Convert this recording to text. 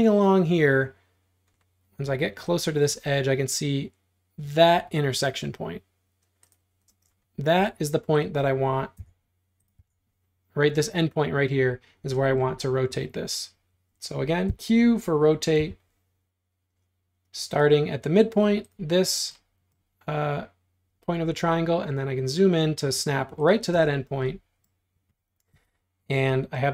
along here, as I get closer to this edge, I can see that intersection point. That is the point that I want, right? This endpoint right here is where I want to rotate this. So again, Q for rotate, starting at the midpoint, this point of the triangle, and then I can zoom in to snap right to that endpoint. And I have